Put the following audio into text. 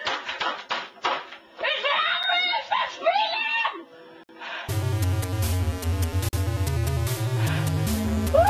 (no speech)